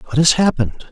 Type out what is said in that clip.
What has happened?